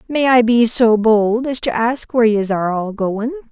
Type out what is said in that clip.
May I be so bold as to ask where yez are all goin'?